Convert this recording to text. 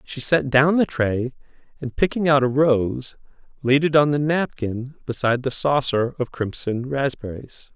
She set down the tray and, picking out a rose, laid it on the napkin beside the saucer of crimson raspberries.